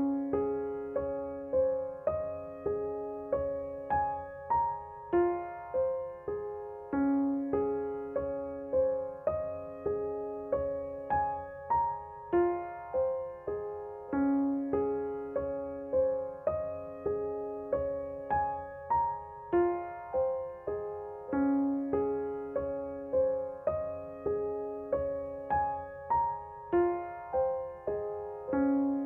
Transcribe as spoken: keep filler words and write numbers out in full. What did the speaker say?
(no speech)